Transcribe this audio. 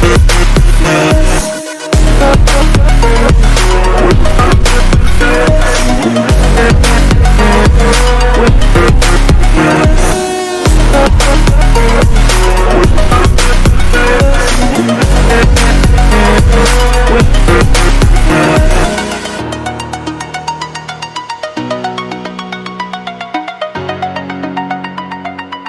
(no speech)